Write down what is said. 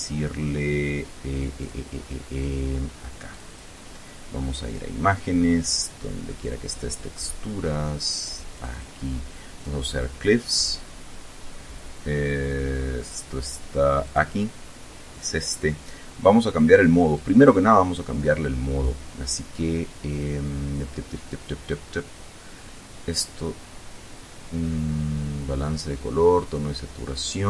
decirle acá. Vamos a ir a imágenes, donde quiera que estés, texturas, aquí. Vamos a usar cliffs. Esto está aquí, es este. Vamos a cambiar el modo. Primero que nada vamos a cambiarle el modo. Así que esto, balance de color, tono de saturación.